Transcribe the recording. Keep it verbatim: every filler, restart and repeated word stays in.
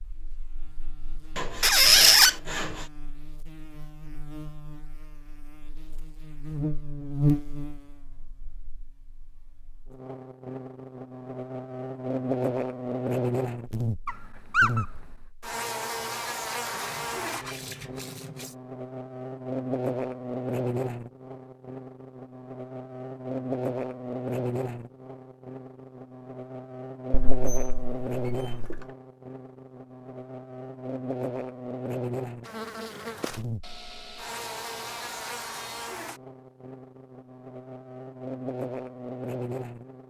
Thank you.